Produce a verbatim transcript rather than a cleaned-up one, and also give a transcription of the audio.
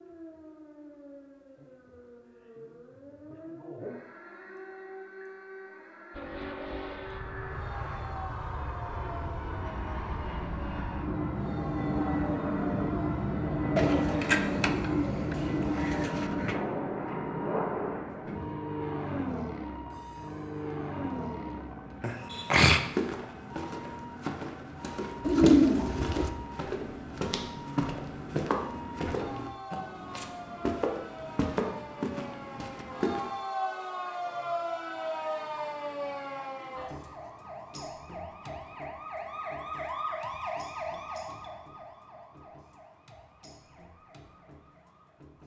(no speech)